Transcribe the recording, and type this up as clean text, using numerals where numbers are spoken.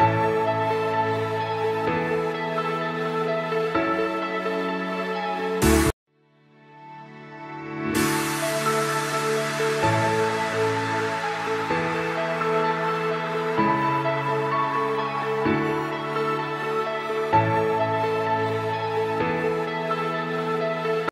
(no speech)